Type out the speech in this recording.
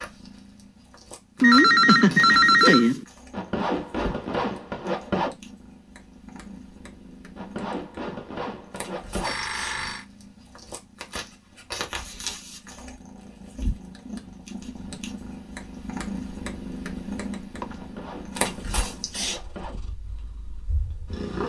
(no speech)